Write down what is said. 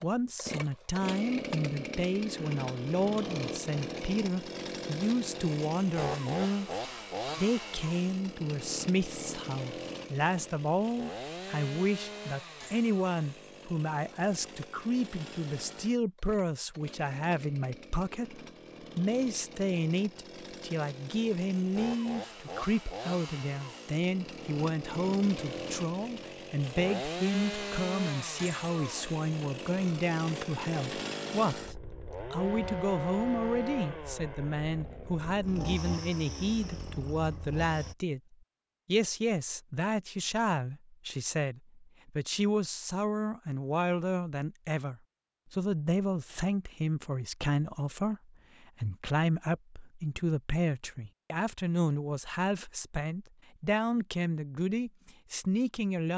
Once on a time, in the days when our Lord and St. Peter used to wander on earth, they came to a smith's house. Last of all, I wish that anyone whom I ask to creep into the steel purse which I have in my pocket may stay in it till I give him leave to creep out again. Then he went home to the Troll and begged him to come and see how his swine were going down to hell. "What, are we to go home already?" said the man, who hadn't given any heed to what the lad did. Yes, that you shall," she said, but she was sourer and wilder than ever. So the Devil thanked him for his kind offer, and climbed up into the pear tree. The afternoon was half spent. Down came the Goody, sneaking along